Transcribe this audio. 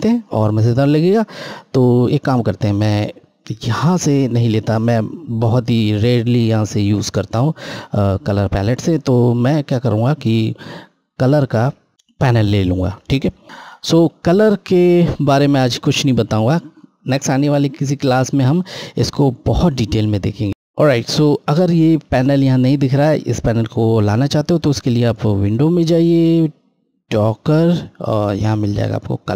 सकते हैं और मज़ेदार लगेगा। तो एक काम करते हैं, मैं यहाँ से नहीं लेता, मैं बहुत ही रेयरली यहाँ से यूज़ करता हूँ कलर पैलेट से। तो मैं क्या करूँगा कि कलर का पैनल ले लूँगा, ठीक है। सो कलर के बारे में आज कुछ नहीं बताऊँगा, नेक्स्ट आने वाली किसी क्लास में हम इसको बहुत डिटेल में देखेंगे। ऑलराइट, सो अगर ये पैनल यहाँ नहीं दिख रहा है, इस पैनल को लाना चाहते हो तो उसके लिए आप विंडो में जाइए, डॉकर, और यहाँ मिल जाएगा आपको कलर।